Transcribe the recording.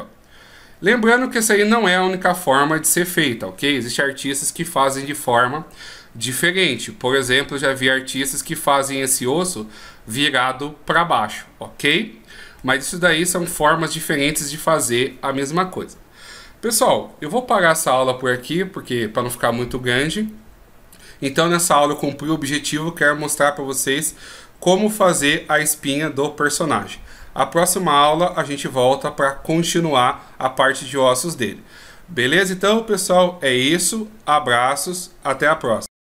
Lembrando que essa aí não é a única forma de ser feita, ok? Existem artistas que fazem de forma diferente. Por exemplo, já vi artistas que fazem esse osso virado para baixo, ok? Mas isso daí são formas diferentes de fazer a mesma coisa. Pessoal, eu vou parar essa aula por aqui, porque para não ficar muito grande. Então nessa aula eu cumpri o objetivo, quero mostrar para vocês como fazer a espinha do personagem. A próxima aula a gente volta para continuar a parte de ossos dele. Beleza? Então, pessoal, é isso. Abraços. Até a próxima.